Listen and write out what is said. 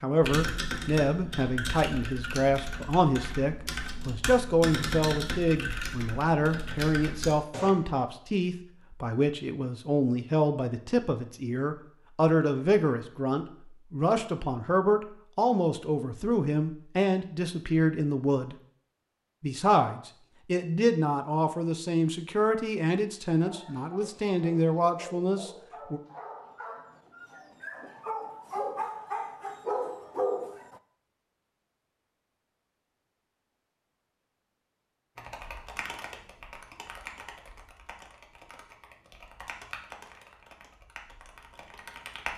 However, Neb, having tightened his grasp on his stick, was just going to fell the pig when the latter, tearing itself from Top's teeth, by which it was only held by the tip of its ear, uttered a vigorous grunt, rushed upon Herbert, almost overthrew him, and disappeared in the wood. Besides, it did not offer the same security, and its tenants, notwithstanding their watchfulness,